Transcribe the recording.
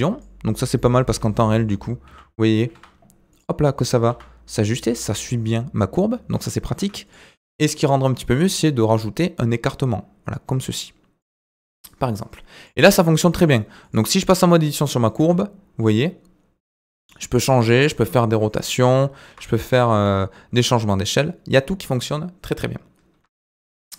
Donc ça c'est pas mal parce qu'en temps réel du coup, vous voyez, hop là que ça va s'ajuster, ça suit bien ma courbe, donc ça c'est pratique. Et ce qui rendra un petit peu mieux, c'est de rajouter un écartement, voilà, comme ceci, par exemple. Et là ça fonctionne très bien. Donc si je passe en mode édition sur ma courbe, vous voyez, je peux changer, je peux faire des rotations, je peux faire des changements d'échelle. Il y a tout qui fonctionne très très bien.